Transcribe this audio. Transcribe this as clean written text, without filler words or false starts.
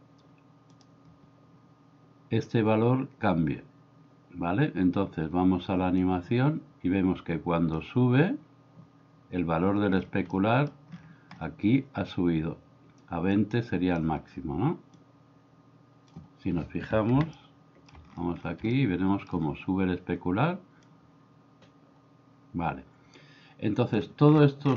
este valor cambie, ¿vale? Entonces vamos a la animación y vemos que cuando sube el valor del especular aquí ha subido a 20, sería el máximo, ¿no? Si nos fijamos, vamos aquí y veremos cómo sube el especular. Vale, entonces todo esto